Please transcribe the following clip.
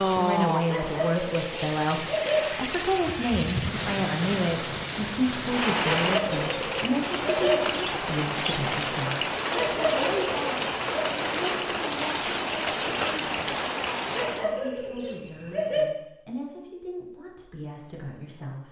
ran away with the worthless fellow. I forgot his name, if I ever knew it. He seemed so deserted, and I think you didn't want to be asked about yourself.